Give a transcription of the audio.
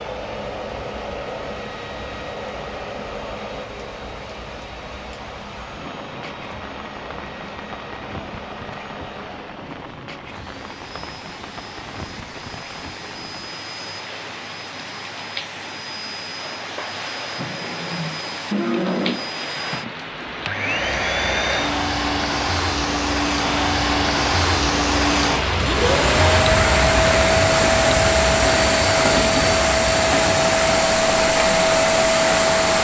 (no speech)